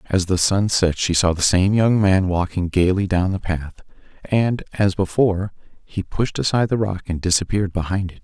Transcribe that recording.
As the sun set, she saw the same young man walking gaily down the path, and, as before, he pushed aside the rock and disappeared behind it.